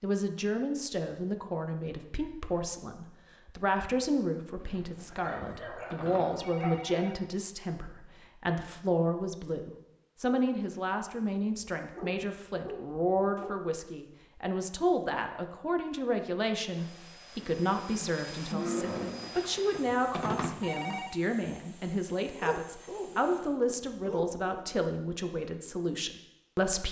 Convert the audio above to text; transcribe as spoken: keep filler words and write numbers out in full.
There was a German stove in the corner made of pink porcelain, the rafters and roof were painted scarlet, the walls were of magenta distemper, and the floor was blue. Summoning his last remaining strength, Major Flint roared for whiskey, and was told that, according to regulation, he could not be served until seven. But she would now cross him, dear man, and his late habits out of the list of riddles about Tilling which awaited solution. Lest